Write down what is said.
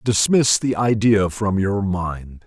Dismiss the idea from your mind.